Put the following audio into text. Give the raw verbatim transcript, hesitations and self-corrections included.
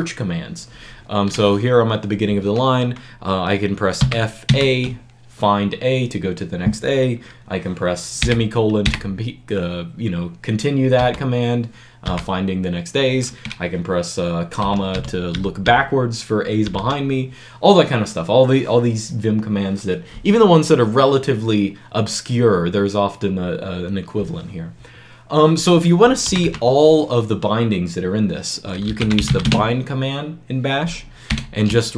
search commands. Um, so here I'm at the beginning of the line. Uh, I can press F A, find A to go to the next A. I can press semicolon to compete, uh, you know, continue that command, uh, finding the next A's. I can press uh, comma to look backwards for A's behind me. All that kind of stuff. All the all these Vim commands that, even the ones that are relatively obscure, there's often a, a, an equivalent here. Um, so if you want to see all of the bindings that are in this, uh, you can use the bind command in Bash and just